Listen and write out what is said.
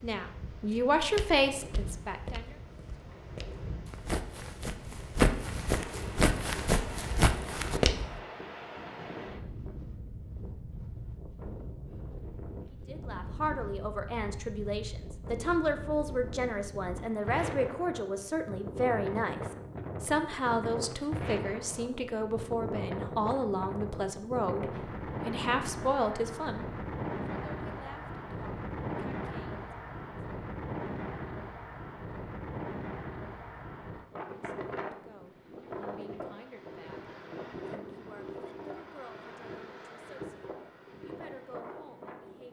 Now, you wash your face and spat down your... He did laugh heartily over Anne's tribulations. The tumblerfuls were generous ones, and the raspberry cordial was certainly very nice. Somehow those two figures seemed to go before Ben all along the pleasant road, and half spoiled his fun.